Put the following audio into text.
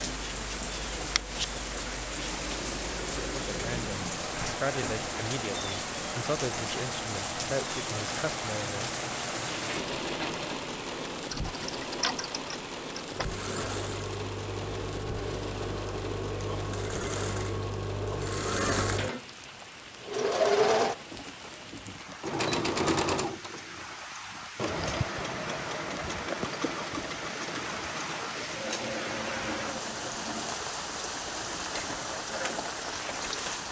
Was a random. He started it immediately and totted his instrument without putting his customer in there.